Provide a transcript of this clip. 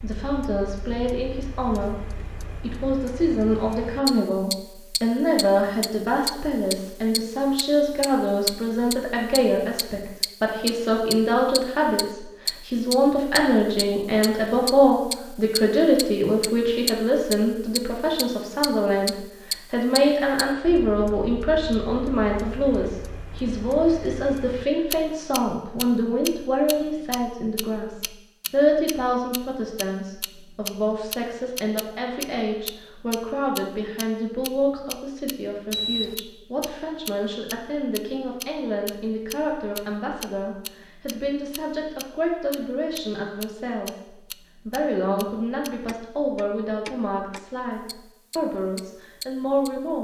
The fountains played in his honor. It was the season of the carnival, and never had the vast palace and the sumptuous gardens presented a gayer aspect. But his self-indulgent habits, his want of energy, and, above all, the credulity with which he had listened to the professions of Sunderland, had made an unfavourable impression on the mind of Louis. His voice is as the faint song when the wind wearily sighs in the grass. 30,000 Protestants, of both sexes and of every age, were crowded behind the bulwarks of the city of refuge. What Frenchman should attend the King of England in the character of ambassador had been the subject of great deliberation at Versailles. Very long could not be passed over without remarked slight, barbarous, and more remote